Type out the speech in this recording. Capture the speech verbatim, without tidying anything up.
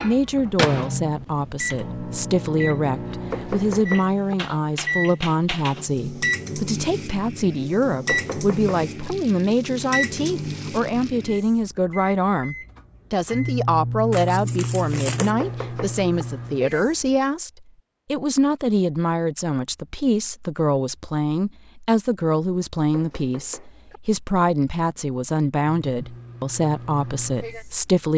Major Doyle sat opposite, stiffly erect, with his admiring eyes full upon Patsy. But to take Patsy to Europe would be like pulling the Major's eye teeth or amputating his good right arm. "Doesn't the opera let out before midnight, the same as the theaters?" he asked. It was not that he admired so much the piece the girl was playing as the girl who was playing the piece. His pride in Patsy was unbounded. Doyle sat opposite, stiffly